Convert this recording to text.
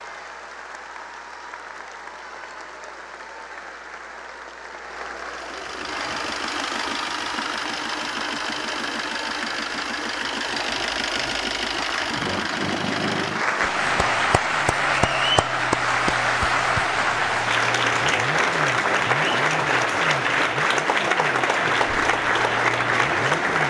(no speech)